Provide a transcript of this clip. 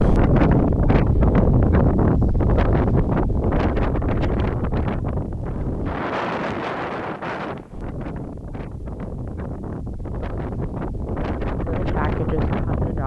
The package is $100.